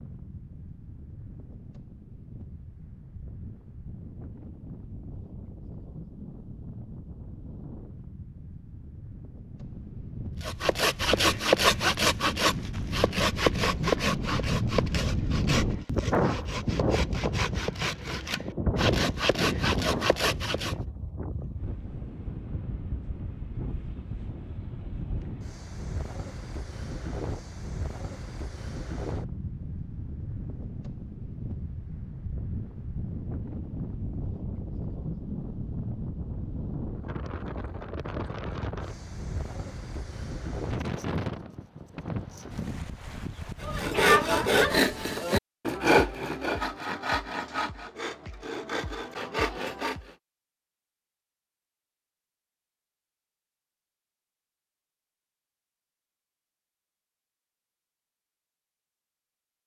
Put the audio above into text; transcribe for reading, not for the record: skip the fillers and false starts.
(no speech)